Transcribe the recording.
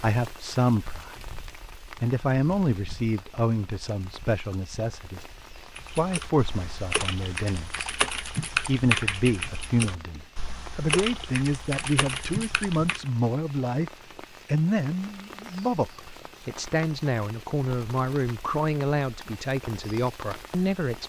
I have some pride, and if I am only received owing to some special necessity, why force myself on their dinners, even if it be a funeral dinner? The great thing is that we have 2 or 3 months more of life, and then bubble. It stands now in a corner of my room, crying aloud to be taken to the opera. I never expected